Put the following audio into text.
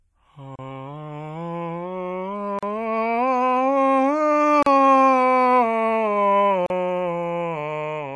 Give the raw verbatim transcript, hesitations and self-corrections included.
(no speech)